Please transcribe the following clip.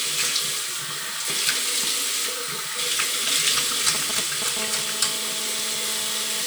(no speech)